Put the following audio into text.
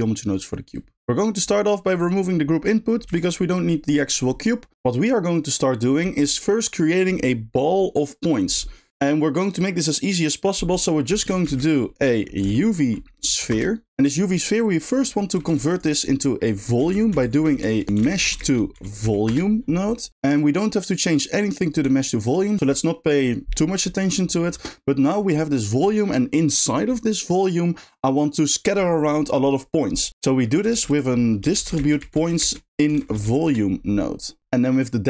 geometry nodes for the cube. We're going to start off by removing the group input because we don't need the actual cube. What we are going to start doing is first creating a ball of points. And we're going to make this as easy as possible. So we're just going to do a UV sphere. And this UV sphere, we first want to convert this into a volume by doing a mesh to volume node. And we don't have to change anything to the mesh to volume. So let's not pay too much attention to it. But now we have this volume, and inside of this volume, I want to scatter around a lot of points. So we do this with a distribute points in volume node. And then with the